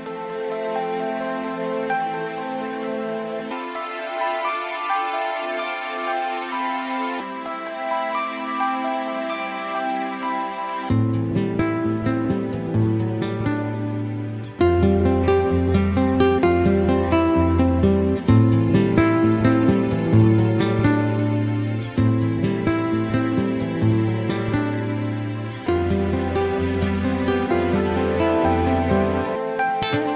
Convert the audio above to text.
(no speech)